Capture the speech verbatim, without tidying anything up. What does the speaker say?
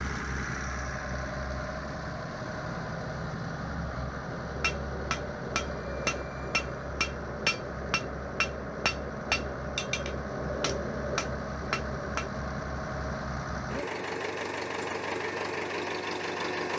(no speech)